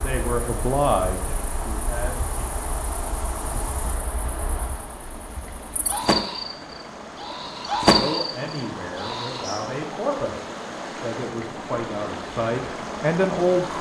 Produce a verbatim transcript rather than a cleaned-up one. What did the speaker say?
they were obliged to add. Go anywhere without a porpoise, because it was quite out of sight, and an old